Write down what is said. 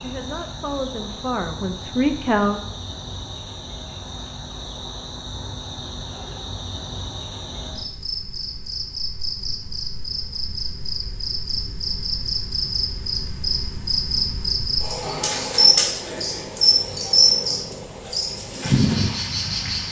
He had not followed them far when 3 count.